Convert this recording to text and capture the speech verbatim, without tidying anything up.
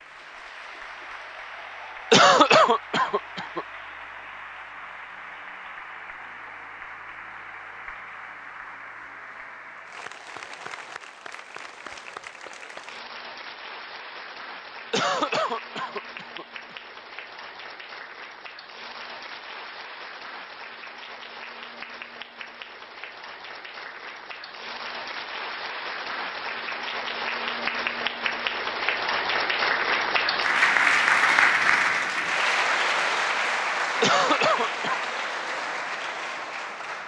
(no speech)